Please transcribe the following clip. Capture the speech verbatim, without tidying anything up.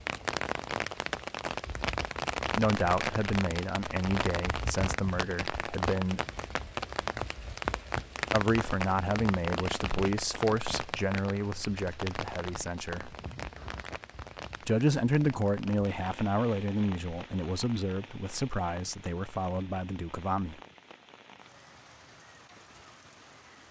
no doubt had been made on any day since the murder had been a reefer not having made which the police force generally was subjected to heavy censure. Judges entered the court nearly half an hour later than usual, and it was observed with surprise that they were followed by the Duke of Omni.